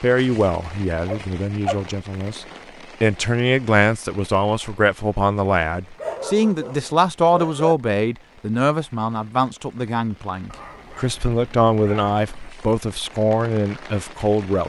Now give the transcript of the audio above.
Fare you well, he added, with unusual gentleness, and turning a glance that was almost regretful upon the lad. Seeing that this last order was obeyed, the nervous man advanced up the gangplank. Crispin looked on with an eye both of scorn and of cold relish.